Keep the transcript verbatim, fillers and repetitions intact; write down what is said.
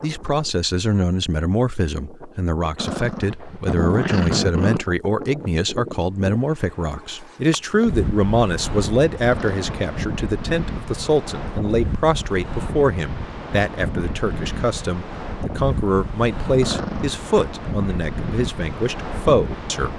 These processes are known as metamorphism, and the rocks affected, whether originally sedimentary or igneous, are called metamorphic rocks. It is true that Romanus was led after his capture to the tent of the Sultan and lay prostrate before him, that after the Turkish custom, the conqueror might place his foot on the neck of his vanquished foe.